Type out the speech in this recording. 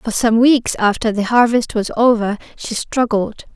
For some weeks after the harvest was over, she struggled.